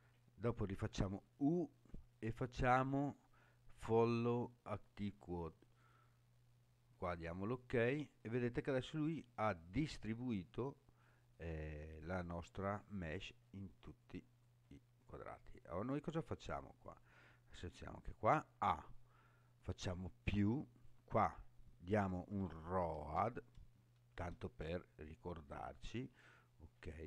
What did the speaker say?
dopo rifacciamo U e facciamo follow active quote. Qua diamo l'ok e vedete che adesso lui ha distribuito la nostra mesh in tutti i quadrati. Allora noi cosa facciamo qua? Selezioniamo che qua facciamo più, qua diamo un ROAD tanto per ricordarci, ok,